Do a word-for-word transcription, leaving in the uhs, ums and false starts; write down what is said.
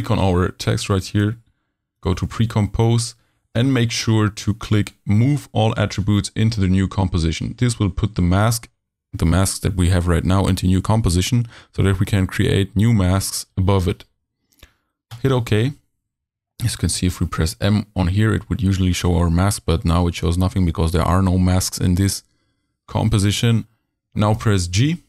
on our text right here, go to pre-compose and make sure to click move all attributes into the new composition. This will put the mask, the masks that we have right now into new composition so that we can create new masks above it. Hit OK. As you can see, if we press M on here, it would usually show our mask, but now it shows nothing because there are no masks in this composition. Now press G